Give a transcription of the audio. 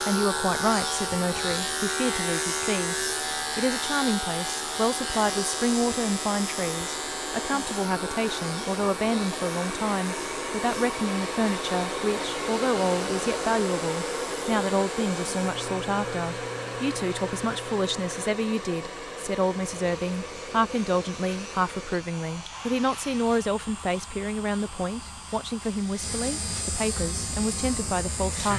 "And you are quite right," said the notary, who feared to lose his fee. "It is a charming place, well supplied with spring water and fine trees, a comfortable habitation, although abandoned for a long time, without reckoning the furniture, which, although old, is yet valuable, now that old things are so much sought after." "You two talk as much foolishness as ever you did," said old Mrs. Irving, half indulgently, half reprovingly. Could he not see Nora's elfin face peering around the point, watching for him wistfully? The papers, and was tempted by the false heart